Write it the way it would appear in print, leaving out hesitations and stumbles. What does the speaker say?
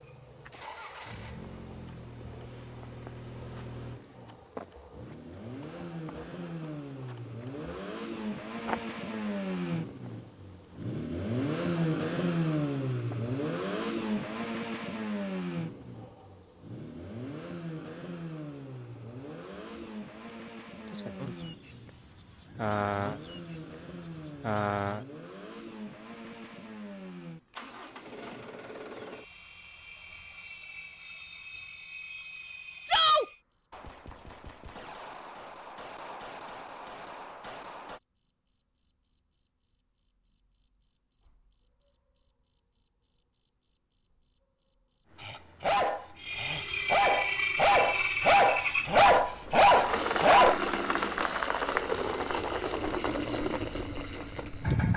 Uh, uh,